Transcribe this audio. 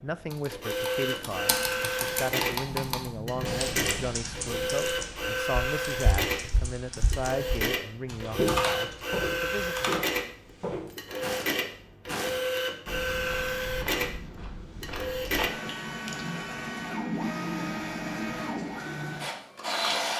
Nothing whispered to Katie Carr as she sat at the window mending a long rent of Johnny's sport coat and saw Mrs. Ashe come in at the side gate and ring the office bell to visit her.